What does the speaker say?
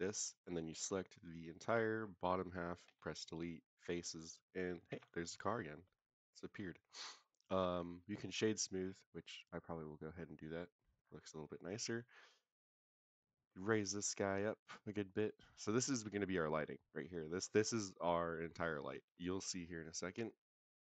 this, and then you select the entire bottom half, press delete, faces, and hey, there's the car again. It's appeared. You can shade smooth, which I probably will go ahead and do that. Looks a little bit nicer. Raise this guy up a good bit. So this is going to be our lighting right here. This is our entire light. You'll see here in a second.